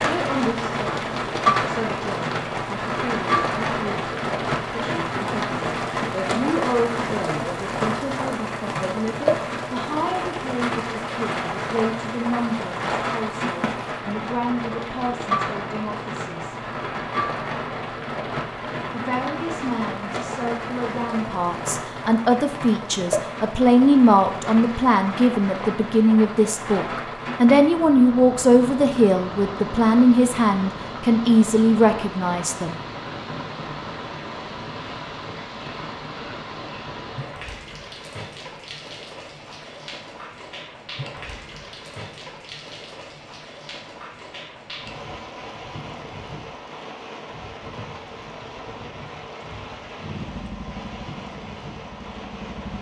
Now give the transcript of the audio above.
And other features are plainly marked on the plan given at the beginning of this book, and anyone who walks over the hill with the plan in his hand can easily recognize them.